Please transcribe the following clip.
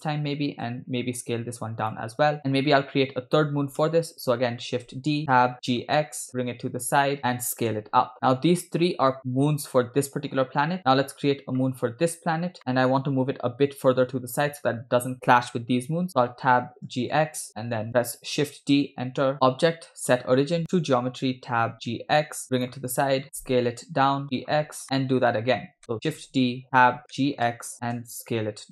time maybe, and maybe scale this one down as well. And maybe I'll create a third moon for this. So again, Shift D, Tab GX, bring it to the side and scale it up. Now these three are moons for this particular planet. Now let's create a moon for this planet, and I want to move it a bit further to the side so that it doesn't clash with these moons. So I'll Tab GX and then press Shift D, enter, object, set origin to geometry, Tab GX, bring it to the side, scale it down, GX, and do that again. So Shift D, Tab GX, and scale it